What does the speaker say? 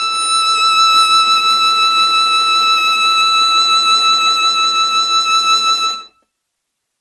(no speech)